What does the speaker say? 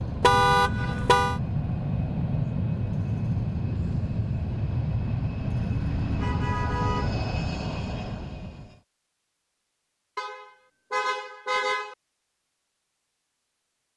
(no speech)